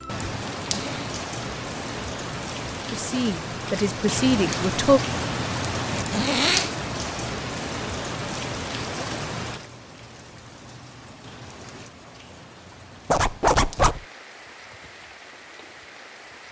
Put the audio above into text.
To see that his proceedings were took.